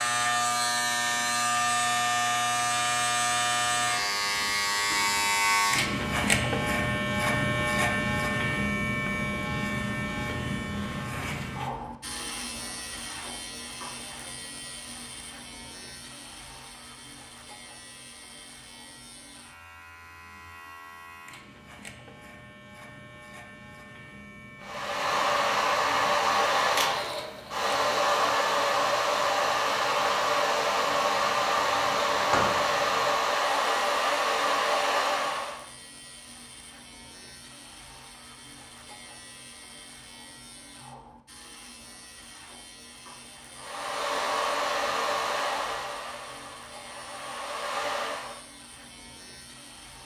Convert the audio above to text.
(no speech)